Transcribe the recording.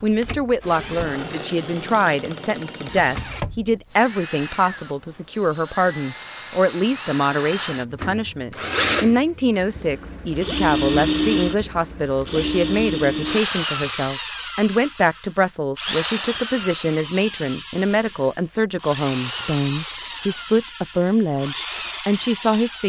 When Mr. Whitlock learned that she had been tried and sentenced to death, he did everything possible to secure her pardon, or at least a moderation of the punishment. In 1906, Edith Cavell left the English hospitals where she had made a reputation for herself and went back to Brussels, where she took a position as matron in a medical and surgical home. Then, his foot a firm ledge, and she saw his